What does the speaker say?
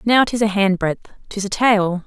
Now 'tis a handbreadth, 'tis a tale,